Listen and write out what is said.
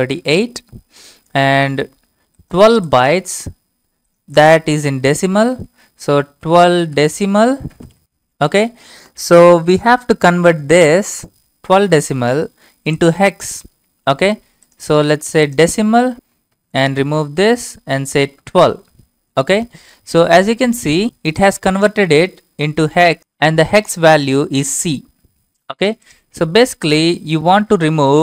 38, and 12 bytes, that is in decimal, so 12 decimal. Okay, so we have to convert this 12 decimal into hex. Okay, so let's say decimal and remove this and say 12. Okay, so as you can see, it has converted it into hex and the hex value is C. Okay, so basically you want to remove